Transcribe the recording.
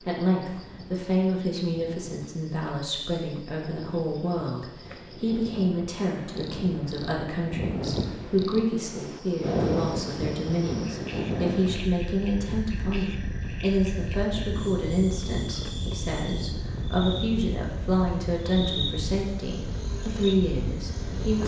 At length, the fame of his munificence and valor spreading over the whole world, he became a terror to the kings of other countries, who grievously feared the loss of their dominions if he should make any attempt upon them. It is the first recorded instance, he says, of a fugitive flying to a dungeon for safety. For 3 years, he was